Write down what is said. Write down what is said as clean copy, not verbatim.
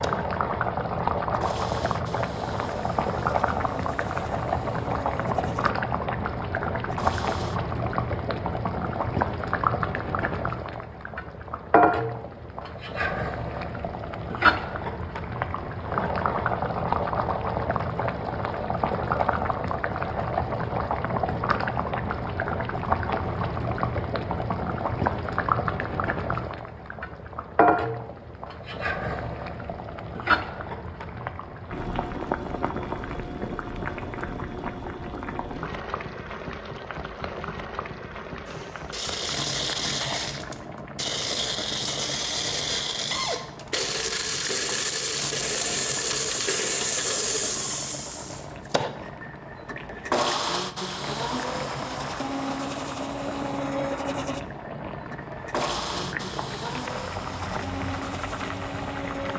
(no speech)